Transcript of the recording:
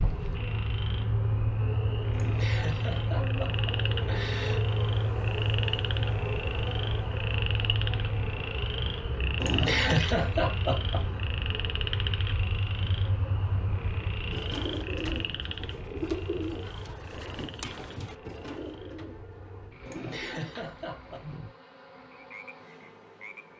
(no speech)